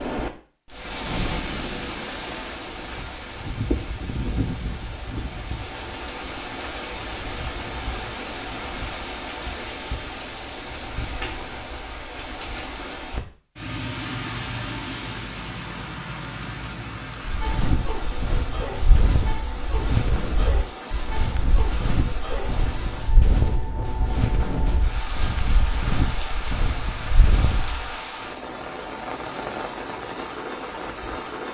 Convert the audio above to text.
(no speech)